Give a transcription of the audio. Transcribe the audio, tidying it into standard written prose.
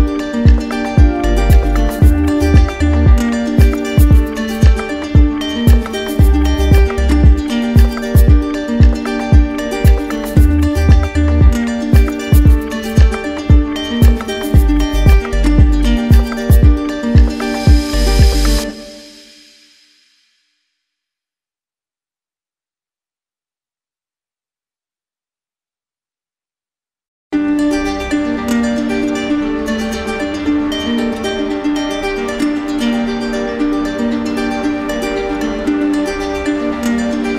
(no speech)